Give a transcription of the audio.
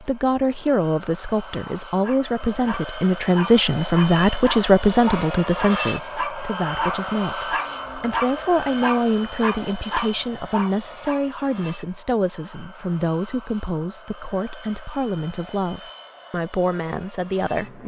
The god or hero of the sculptor is always represented in a transition from that which is representable to the senses to that which is not. And therefore I know I incur the imputation of unnecessary hardness and stoicism from those who compose the court and parliament of love. "My poor man," said the other,